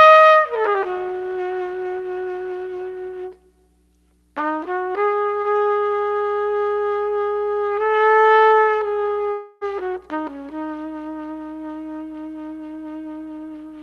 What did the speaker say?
(no speech)